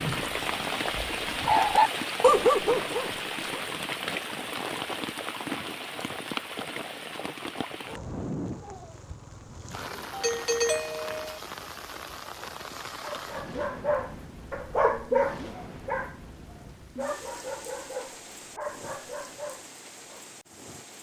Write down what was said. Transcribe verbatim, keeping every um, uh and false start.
(no speech)